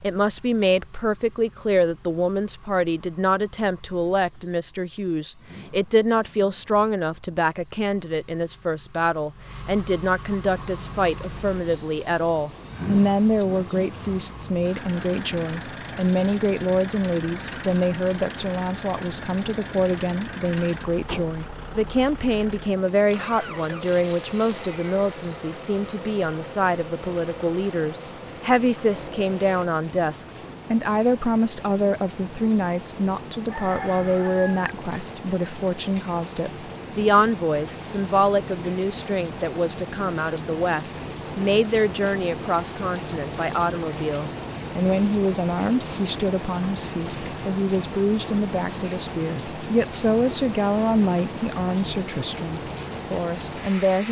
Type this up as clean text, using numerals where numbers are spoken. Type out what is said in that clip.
It must be made perfectly clear that the Woman's Party did not attempt to elect Mr. Hughes. It did not feel strong enough to back a candidate in its first battle, and did not conduct its fight affirmatively at all. And then there were great feasts made and great joy. And many great lords and ladies, when they heard that Sir Launcelot was come to the court again, they made great joy. The campaign became a very hot one, during which most of the militancy seemed to be on the side of the political leaders. Heavy fists came down on desks. And either promised other of the 3 knights not to depart while they were in that quest, but if fortune caused it. The envoys, symbolic of the new strength that was to come out of the west, made their journey across continent by automobile. And when he was unarmed, he stood upon his feet, for he was bruised in the back with a spear. Yet so as Sir Galeron might, he armed Sir Tristram. And there he